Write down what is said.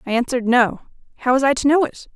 I answered no. How was I to know it?